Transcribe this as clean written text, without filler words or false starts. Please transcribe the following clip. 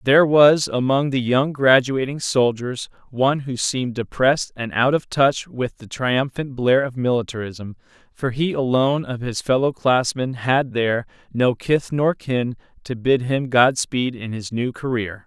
There was among the young graduating soldiers one who seemed depressed and out of touch with the triumphant blare of militarism, for he alone of his fellow-classmen had there no kith nor kin to bid him Godspeed in his new career.